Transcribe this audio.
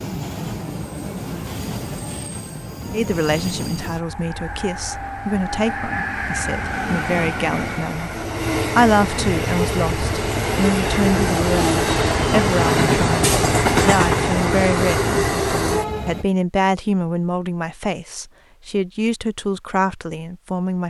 Either relationship entitles me to a kiss. I'm going to take one, he said, in a very gallant manner. I laughed too, and was lost, and then returned to the room, Everard and tried. Now I feeling very red. I had been in bad humour when moulding my face. She had used her tools craftily in forming my